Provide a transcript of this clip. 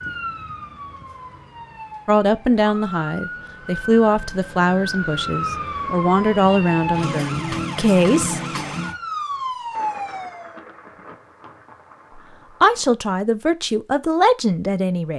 Crawled up and down the hive, they flew off to the flowers and bushes, or wandered all around on the ground. Case? I shall try the virtue of the legend at any rate.